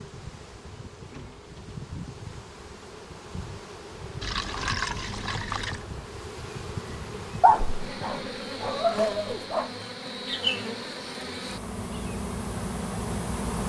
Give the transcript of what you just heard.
(no speech)